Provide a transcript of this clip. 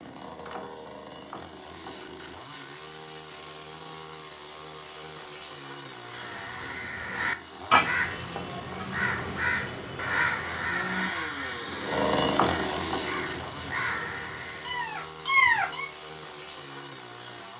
(no speech)